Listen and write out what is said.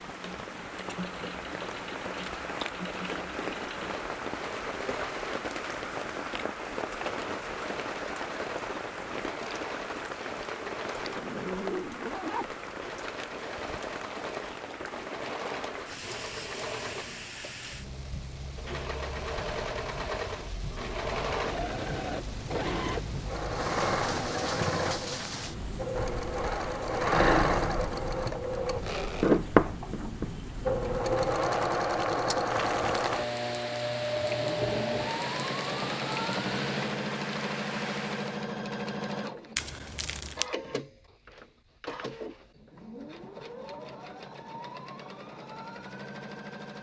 (no speech)